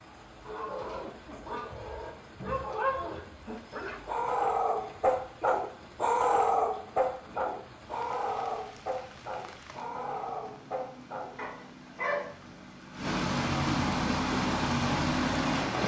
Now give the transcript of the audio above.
(no speech)